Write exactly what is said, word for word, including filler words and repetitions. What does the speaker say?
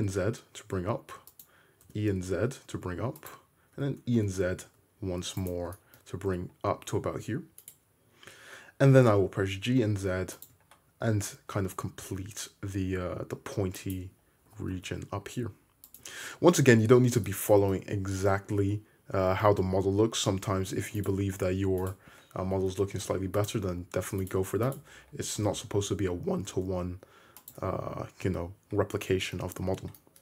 and Z to bring up, E and Z to bring up, and then E and Z once more to bring up to about here. And then I will press G and Z and kind of complete the, uh, the pointy region up here. Once again, you don't need to be following exactly uh, how the model looks. Sometimes if you believe that your uh, model is looking slightly better, then definitely go for that. It's not supposed to be a one-to-one, uh, you know, replication of the model.